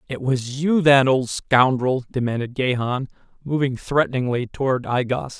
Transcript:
"It was you then, old scoundrel," demanded Gahan, moving threateningly toward Aigos.